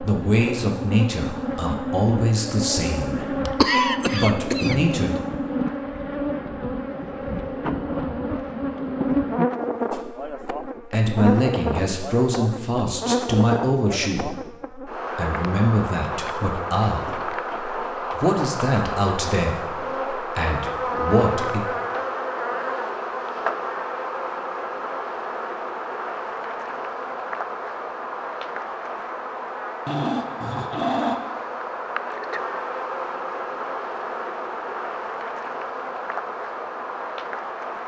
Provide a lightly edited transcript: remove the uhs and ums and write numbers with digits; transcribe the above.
The ways of nature are always the same. But nature and my legging has frozen fast to my overshoe. I remember that, but what is that out there? And what